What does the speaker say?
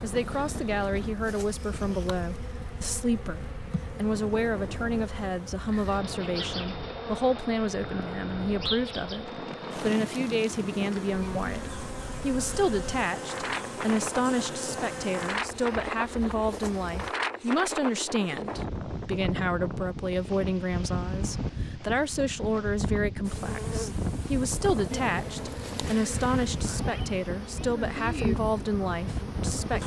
As they crossed the gallery, he heard a whisper from below, "The sleeper," and was aware of a turning of heads, a hum of observation. The whole plan was open to him, and he approved of it. But in a few days he began to be unquiet. He was still detached, an astonished spectator, still but half involved in life. "You must understand," began Howard abruptly, avoiding Graham's eyes, "that our social order is very complex." He was still detached, an astonished spectator, still but half involved in life.